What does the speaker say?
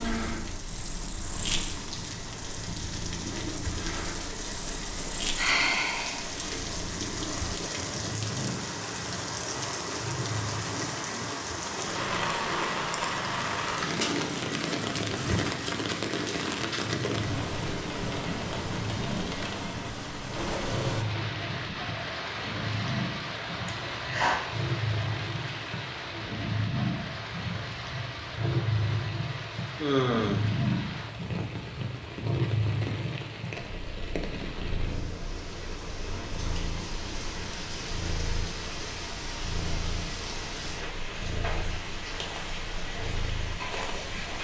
(no speech)